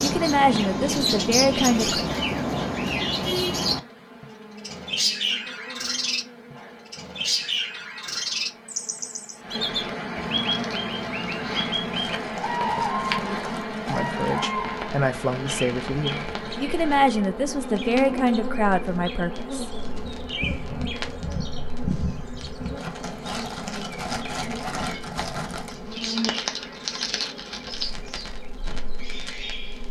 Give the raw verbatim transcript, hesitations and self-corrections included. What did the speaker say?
You can imagine that this was the very kind of... My courage, and I flung the saber to the earth. You can imagine that this was the very kind of crowd for my purpose.